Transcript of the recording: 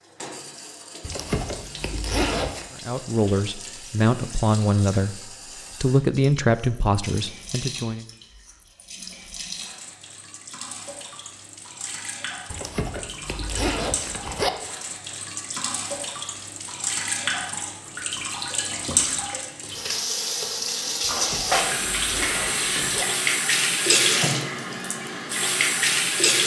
Out rollers mount upon one another to look at the entrapped impostors and to join.